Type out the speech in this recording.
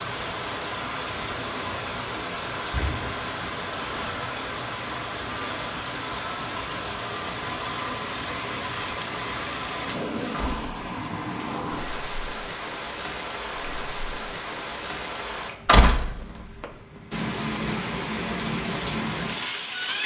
(no speech)